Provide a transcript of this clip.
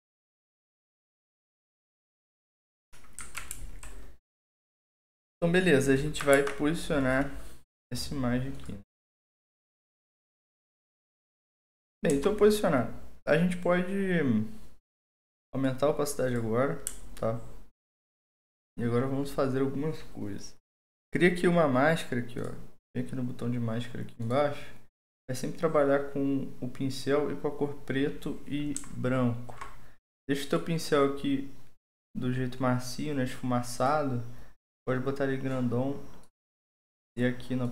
Então beleza, a gente vai posicionar essa imagem aqui. Bem, então posicionar. A gente pode aumentar a opacidade agora, tá? E agora vamos fazer algumas coisas. Cria aqui uma máscara aqui, ó. Vem aqui no botão de máscara aqui embaixo. Vai sempre trabalhar com o pincel e com a cor preto e branco. Deixa o teu pincel aqui do jeito macio, né, esfumaçado. Pode botar ele grandão e aqui na